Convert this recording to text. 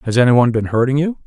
Has anyone been hurting you?